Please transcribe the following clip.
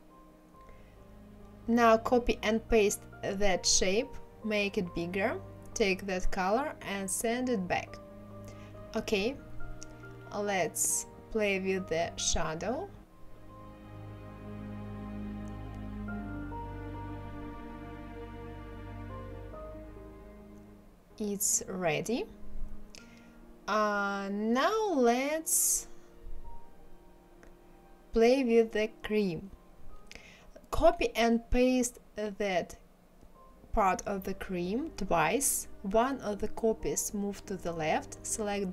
Now copy and paste that shape, make it bigger, take that color and send it back. Okay, let's play with the shadow. It's ready. Now let's play with the cream. Copy and paste that part of the cream twice. One of the copies move to the left, select